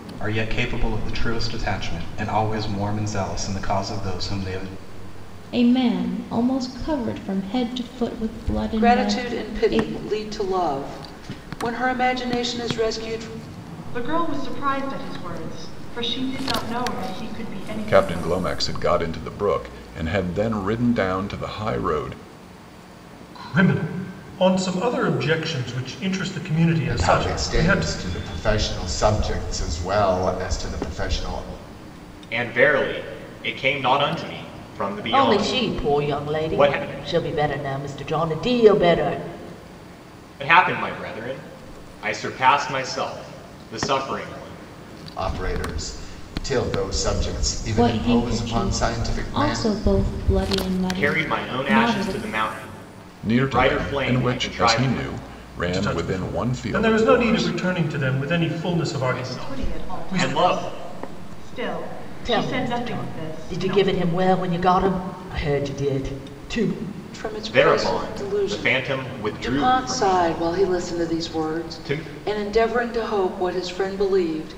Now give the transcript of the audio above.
are yet capable of the truest attachment, and always warm and zealous in the cause of those whom they have. A man almost covered from head to foot with blood and gratitude and pity lead to love. When her imagination is rescued. The girl was surprised at his words, for she did not know that he could be anything. Captain Glomax had got into the brook, and had then ridden down to the high road. Criminal. On some other objections which interest the community as such, extends to the professional subjects as well as to the professional. And verily, it came not unto me from the beyond. Only she, poor young lady. What happened? She'll be better now, Mr. John, a deal better. What happened, my brethren? I surpassed myself, the suffering one. Operators, till those subjects even impose upon scientific man. Also both bloody and muddy. Carried my own ashes to the mountain. Near to them, in which, as he knew, ran within one field. And there was no need of returning to them with any fullness of argument. And love. Still, she said nothing of this. Did you give it him well when you got him? I heard you did. Too. Thereupon, the phantom withdrew. Dupont sighed while he listened to these words, and endeavoring to hope what his friend believed,